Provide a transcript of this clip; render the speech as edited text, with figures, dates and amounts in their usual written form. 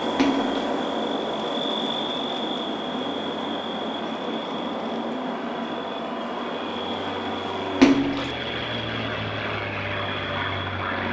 (no speech)